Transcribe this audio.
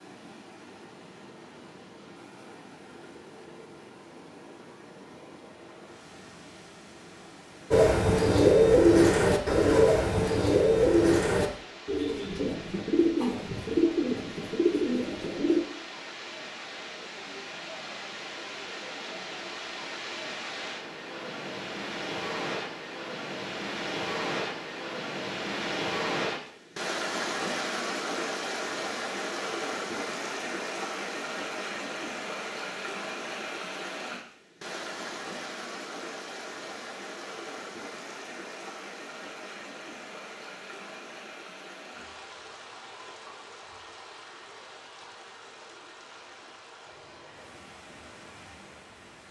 (no speech)